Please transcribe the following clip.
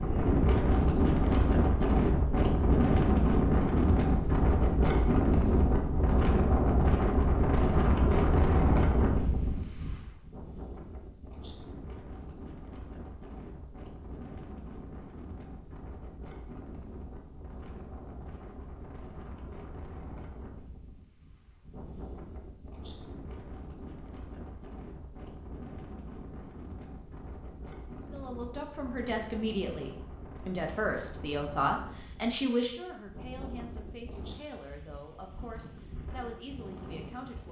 Looked up from her desk immediately, and at first, Theo thought, and she was sure her pale, handsome face was paler, though, of course, that was easily to be accounted for.